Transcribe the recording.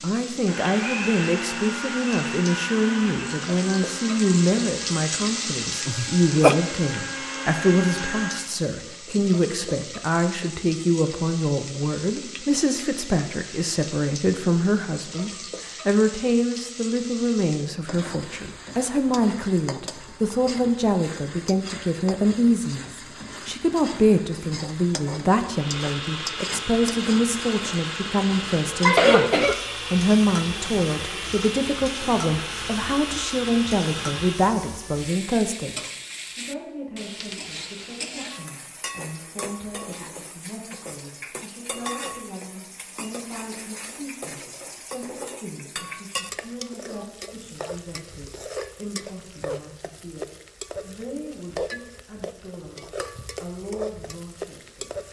I think I have been explicit enough in assuring you that when I see you merit my confidence, you will obtain. After what is past, sir, can you expect I should take you upon your word? Mrs. Fitzpatrick is separated from her husband and retains the little remains of her fortune. As her mind cleared, the thought of Angelica began to give her uneasiness. She could not bear to think of leaving that young lady exposed to the misfortune of becoming Thurston's wife, and her mind toiled with the difficult problem of how to shield Angelica without exposing Thurston.